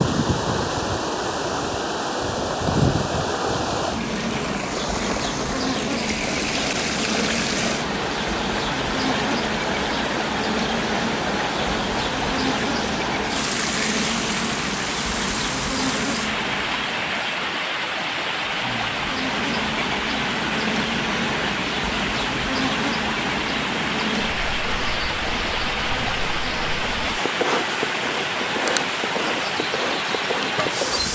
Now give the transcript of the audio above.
(no speech)